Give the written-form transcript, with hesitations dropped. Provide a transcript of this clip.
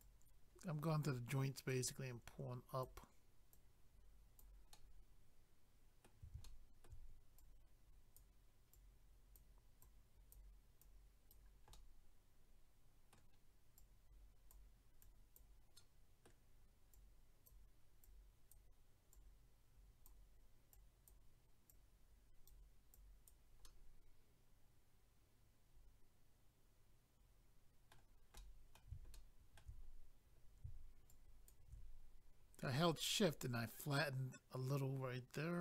I'm going to the joints basically and pulling up. I held shift and I flattened a little right there.